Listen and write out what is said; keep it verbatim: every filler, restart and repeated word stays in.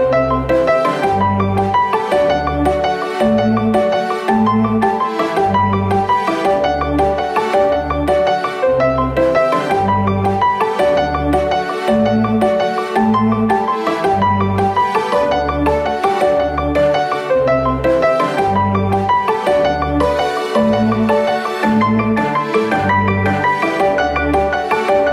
(no speech)